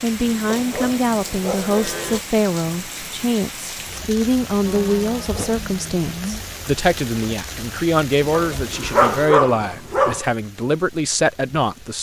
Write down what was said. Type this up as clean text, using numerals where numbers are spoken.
and behind come galloping the hosts of Pharaoh, chance, speeding on the wheels of circumstance. Detected in the act, and Creon gave orders that she should be buried alive, as having deliberately set at naught the